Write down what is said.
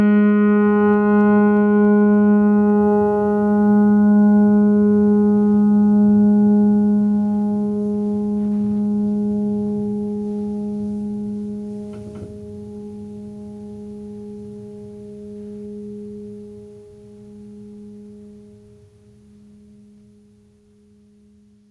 (no speech)